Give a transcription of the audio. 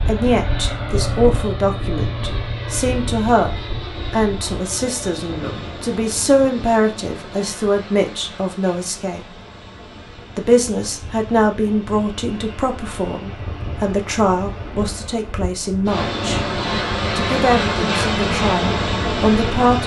And yet this awful document seemed to her and to her sisters-in-law to be so imperative as to admit of no escape. The business had now been brought into proper form, and the trial was to take place in March. To give evidence in the trial on the part